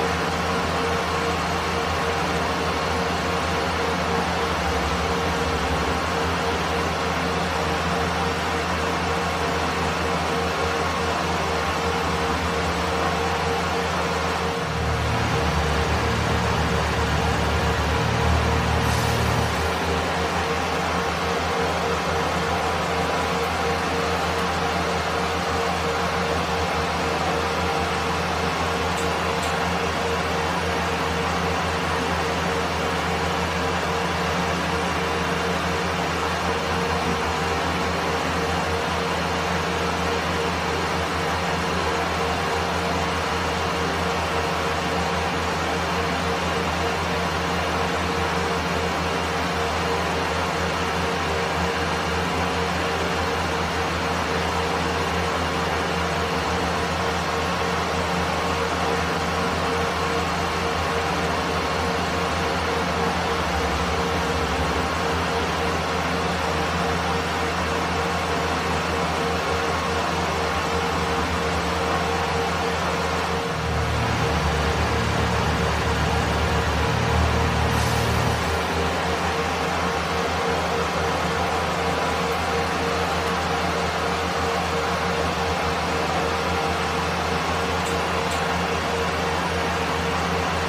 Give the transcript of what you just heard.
(no speech)